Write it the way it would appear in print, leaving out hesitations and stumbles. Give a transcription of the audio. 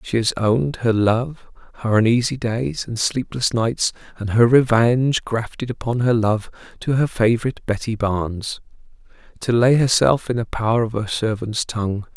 She has owned her love, her uneasy days and sleepless nights, and her revenge grafted upon her love to her favourite Betty Barnes, to lay herself in the power of her servant's tongue.